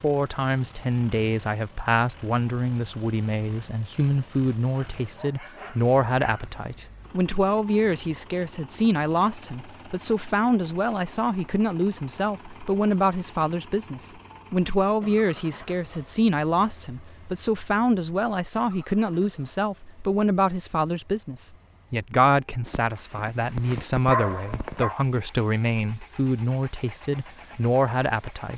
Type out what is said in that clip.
4 times 10 days I have passed wandering this woody maze, and human food nor tasted, nor had appetite. When 12 years he scarce had seen, I lost him, but so found as well I saw he could not lose himself, but went about his father's business. When 12 years he scarce had seen, I lost him, but so found as well I saw he could not lose himself, but went about his father's business. Yet God can satisfy that need some other way, though hunger still remain, food nor tasted, nor had appetite.